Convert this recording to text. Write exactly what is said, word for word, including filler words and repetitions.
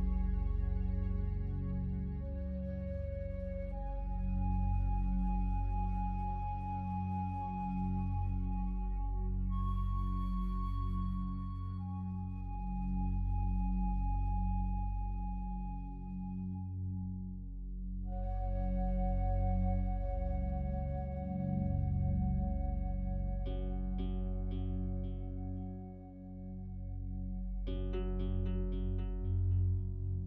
(no speech)